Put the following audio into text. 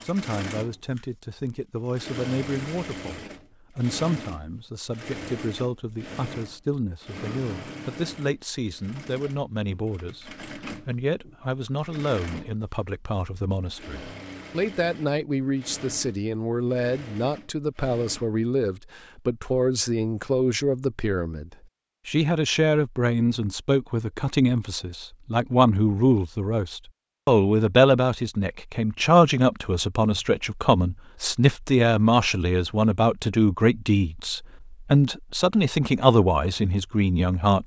Sometimes I was tempted to think it the voice of a neighbouring waterfall, and sometimes the subjective result of the utter stillness of the world. At this late season there were not many boarders, and yet I was not alone in the public part of the monastery. Late that night we reached the city and were led, not to the palace where we lived, but towards the enclosure of the pyramid. She had a share of brains and spoke with a cutting emphasis, like one who ruled the roast. Paul, with a bell about his neck, came charging up to us upon a stretch of common, sniffed the air martially as one about to do great deeds, and, suddenly thinking otherwise in his green young heart,